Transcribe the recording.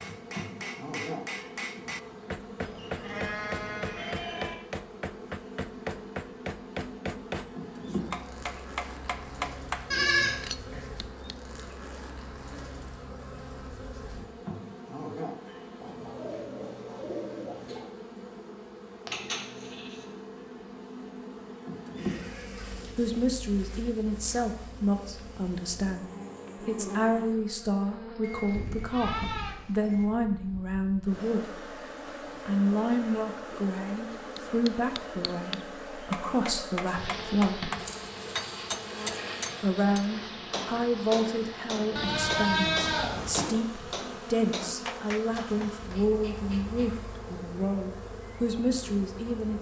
Oh no. Oh no. Whose mysteries even itself not understand. Its arrowy star recalled the car, then winding round the wood, and lime rock grey threw back the rain across the rapid flood. Around, high vaulted hell expands, steep, dense, a labyrinth walled and roofed with woe, whose mysteries even